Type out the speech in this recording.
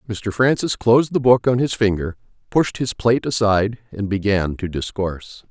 Mr. Francis closed the book on his finger, pushed his plate aside, and began to discourse.